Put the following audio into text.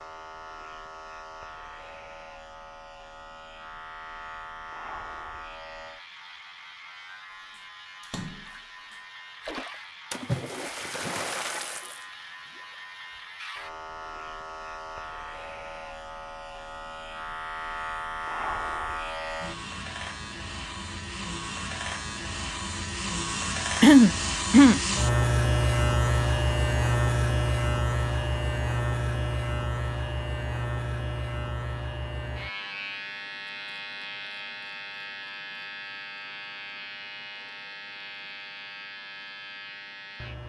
(no speech)